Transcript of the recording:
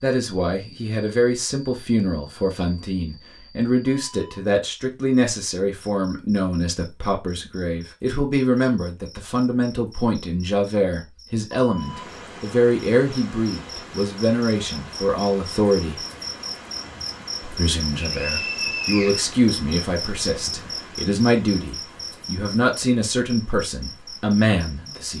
That is why he had a very simple funeral for Fantine, and reduced it to that strictly necessary form known as the pauper's grave. It will be remembered that the fundamental point in Javert, his element, the very air he breathed, was veneration for all authority. Resumed Javert, you will excuse me if I persist. It is my duty. You have not seen a certain person, a man, this